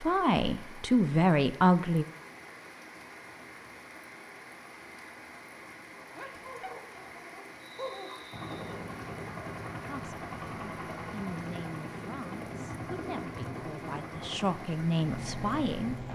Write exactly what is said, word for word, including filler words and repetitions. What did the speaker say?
Why? Too very ugly. The name of France could never be called by the shocking name of spying.